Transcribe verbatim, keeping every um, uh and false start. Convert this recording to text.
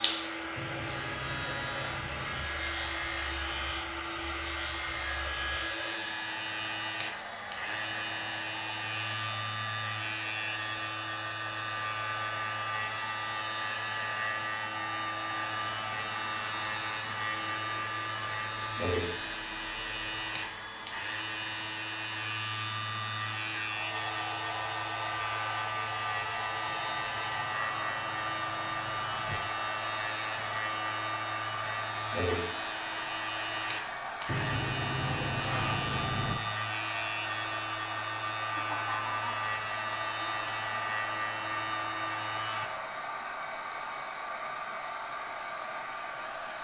Okay. Okay.